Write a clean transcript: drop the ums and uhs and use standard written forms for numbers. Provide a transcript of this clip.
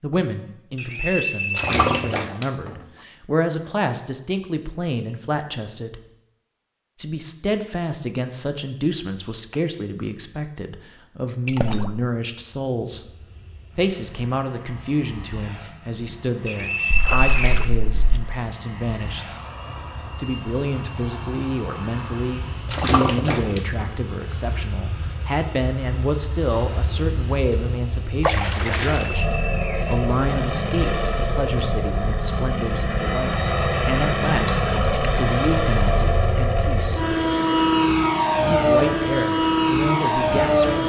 The women, in comparison with these they remembered, were as a class distinctly plain and flat-chested. To be steadfast against such inducements was scarcely to be expected of meanly nourished souls. Faces came out of the confusion to him as he stood there, eyes met his and passed and vanished. To be brilliant physically or mentally, to be in any way attractive or exceptional, had been and was still a certain way of emancipation to the drudge, a line of escape to the pleasure city and its splendors and delights, and at last to the euthanatic and peace. These white terrors, moreover, begat certain